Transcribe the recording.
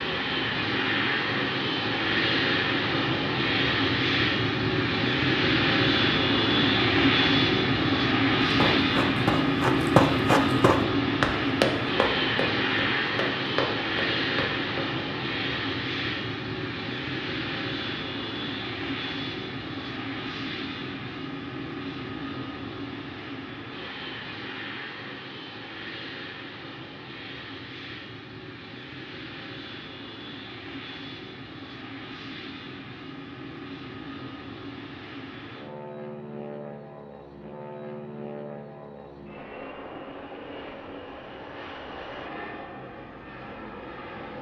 (no speech)